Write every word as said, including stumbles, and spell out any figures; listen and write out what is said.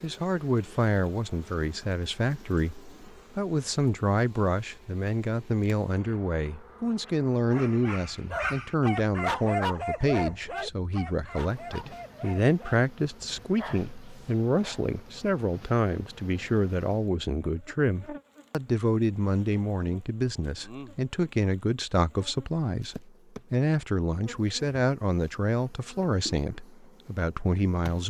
His hardwood fire wasn't very satisfactory, but with some dry brush, the men got the meal underway. Coonskin learned a new lesson and turned down the corner of the page so he'd recollect it. He then practiced squeaking and rustling several times to be sure that all was in good trim. Bud devoted Monday morning to business and took in a good stock of supplies. And after lunch we set out on the trail to Florissant, about twenty miles